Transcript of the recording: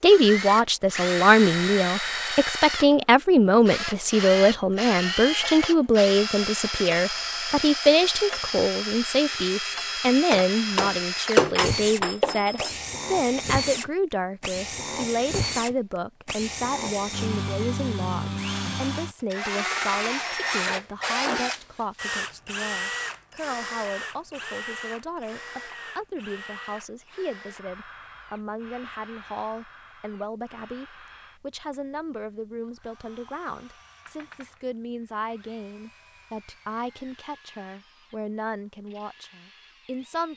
Davy watched this alarming meal, expecting every moment to see the little man burst into a blaze and disappear, but he finished his coals in safety, and then, nodding cheerfully at Davy, said, then, as it grew darker, he laid aside the book and sat watching the blazing logs, and listening to the solemn ticking of the high Dutch clock against the wall. Colonel Howard also told his little daughter of other beautiful houses he had visited, among them Haddon Hall and Welbeck Abbey, which has a number of the rooms built underground, since this good means I gain, that I can catch her where none can watch her. In some